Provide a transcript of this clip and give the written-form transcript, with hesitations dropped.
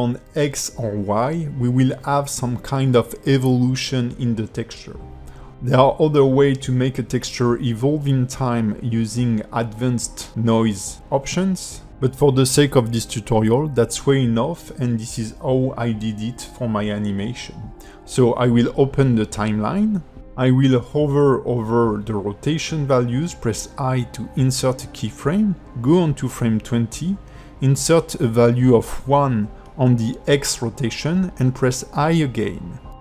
on X or Y, we will have some kind of evolution in the texture. There are other ways to make a texture evolve in time using advanced noise options, but for the sake of this tutorial, that's way enough, and this is how I did it for my animation. So I will open the timeline, I will hover over the rotation values, press I to insert a keyframe, go on to frame 20, insert a value of 1 on the X rotation and press I again.